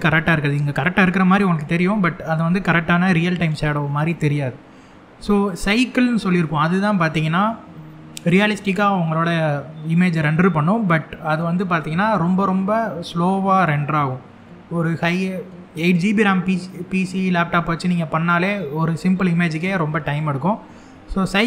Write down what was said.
கரெக்டாக இருக்குது. இங்கே கரெக்டாக இருக்கிற மாதிரி உனக்கு தெரியும், பட் அது வந்து கரெக்டான ரியல் டைம் ஷேடோ மாதிரி தெரியாது. ஸோ சைக்கிள்னு சொல்லியிருப்போம், அதுதான் பார்த்தீங்கன்னா ரியலிஸ்டிக்காக அவங்களோட இமேஜை ரெண்டர் பண்ணும். பட் அது வந்து பார்த்திங்கன்னா ரொம்ப ரொம்ப ஸ்லோவாக ரெண்டர் ஆகும். ஒரு 8 GB RAM பிசி லேப்டாப் வச்சு நீங்கள் பண்ணாலே ஒரு சிம்பிள் இமேஜுக்கே ரொம்ப டைம் எடுக்கும். ஸோ